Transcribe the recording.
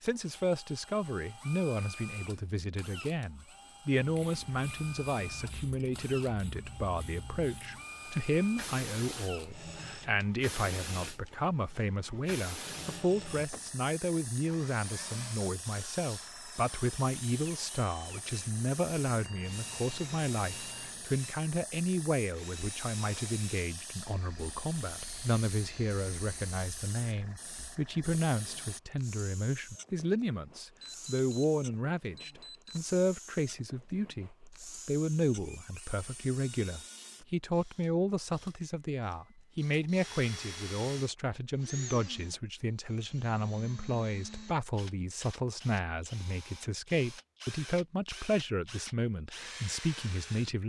Since its first discovery, no one has been able to visit it again. The enormous mountains of ice accumulated around it bar the approach. To him I owe all. And if I have not become a famous whaler, the fault rests neither with Niels Anderson nor with myself, but with my evil star, which has never allowed me in the course of my life to encounter any whale with which I might have engaged in honourable combat. None of his hearers recognized the name, which he pronounced with tender emotion. His lineaments, though worn and ravaged, conserved traces of beauty. They were noble and perfectly regular. He taught me all the subtleties of the art. He made me acquainted with all the stratagems and dodges which the intelligent animal employs to baffle these subtle snares and make its escape. But he felt much pleasure at this moment in speaking his native